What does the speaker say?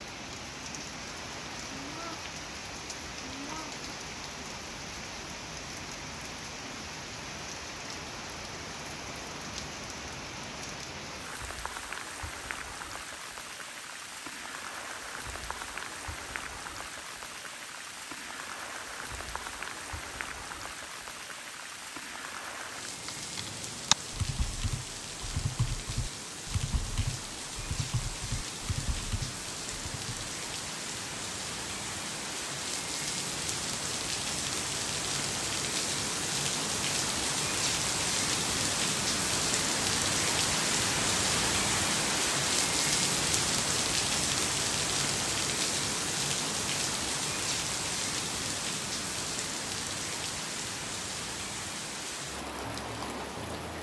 (no speech)